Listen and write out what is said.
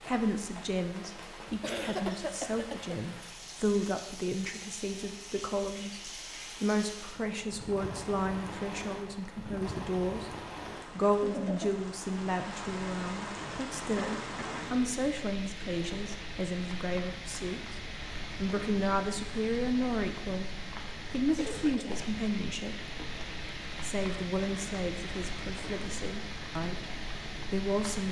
Heavens of gyms, each heaven was itself a gym, filled up with the intricacies of the columns. The most precious woods line the thresholds and compose the doors. Gold and jewels seemed lavished all around, but still, unsocial in his pleasures, as in his graver pursuits, and brooking neither superior nor equal, he admitted few to his companionship, save the willing slaves of his profligacy. There was some